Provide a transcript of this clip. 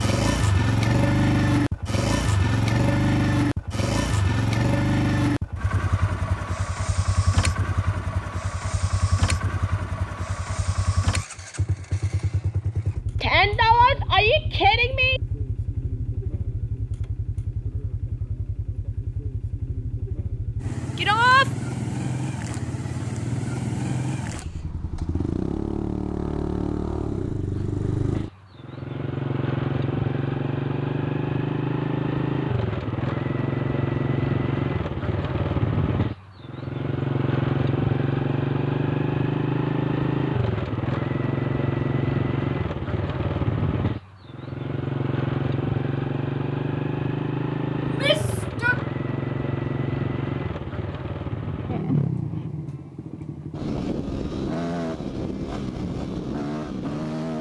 $10? Are you kidding me? Get off!